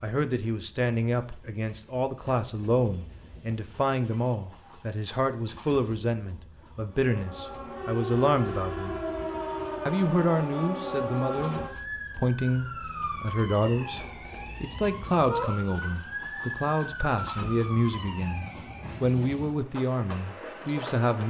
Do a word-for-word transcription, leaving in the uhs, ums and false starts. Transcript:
I heard that he was standing up against all the class alone, and defying them all, that his heart was full of resentment, of bitterness. I was alarmed about him. "Have you heard our news?" said the mother, pointing at her daughters. "It's like clouds coming over. The clouds pass and we have music again. When we were with the army, we used to have